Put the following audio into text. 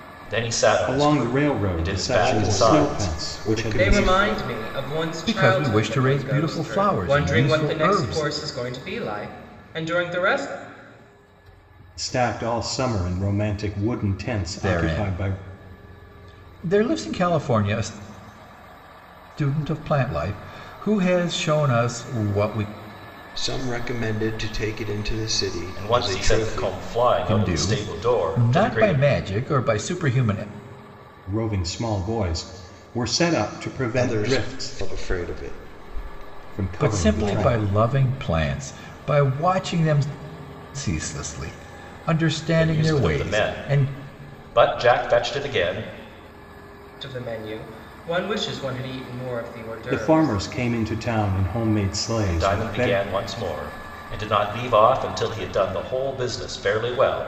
Then he sat along the railroad and did his back inside, which they remind me of one's childhood. Because we wish to raise beautiful flowers, wondering what the next course is going to be like, and during the rest, stacked all summer in romantic wooden tents occupied by. There lives in California a student of plant life who has shown us what we. Some recommended to take it into the city. And once he sent the comb flying out of the stable door, not by magic or by superhuman. Roving small boys were set up to prevent drifts. Afraid of it. But simply by loving plants, by watching them ceaselessly, understanding their ways, and. But Jack fetched it again. To the menu. One wishes one had eaten more of the hors d'oeuvres. The farmers came into town in homemade sleighs. Diamond began once more, and did not leave off until he had done the whole business fairly well.